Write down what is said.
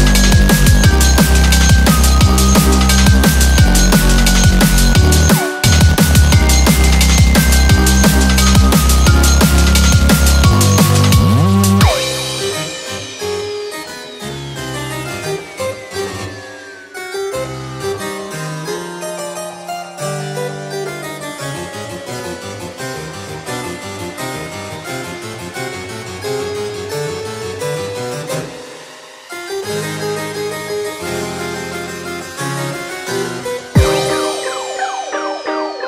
(no speech)